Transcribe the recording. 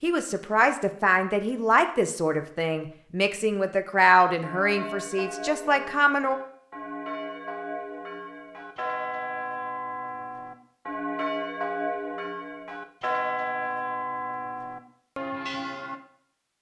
He was surprised to find that he liked this sort of thing, mixing with the crowd and hurrying for seats just like Commodore.